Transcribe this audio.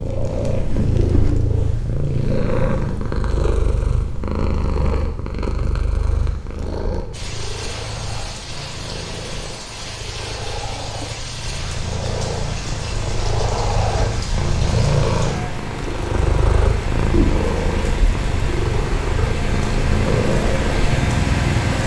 (no speech)